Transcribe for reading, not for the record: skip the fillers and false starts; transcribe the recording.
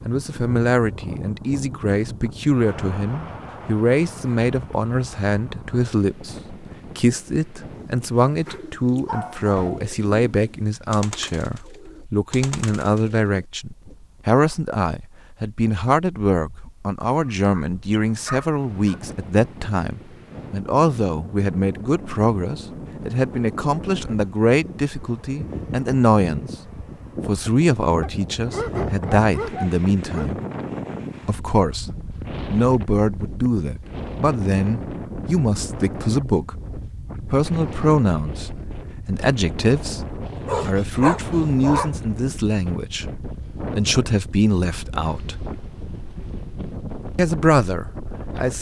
and with the familiarity and easy grace peculiar to him, he raised the maid of honor's hand to his lips, kissed it, and swung it to and fro as he lay back in his armchair, looking in another direction. Harris and I had been hard at work on our German during several weeks at that time, and although we had made good progress, it had been accomplished under great difficulty and annoyance, for 3 of our teachers had died in the meantime. Of course, no bird would do that, but then you must stick to the book. Personal pronouns and adjectives are a fruitful nuisance in this language and should have been left out. He has a brother. I